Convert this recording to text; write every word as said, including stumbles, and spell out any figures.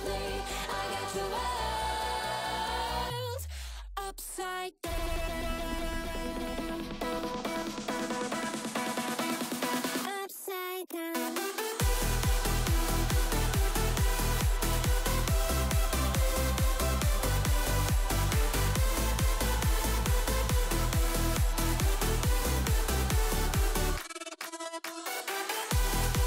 play. I got your world upside down. Upside down.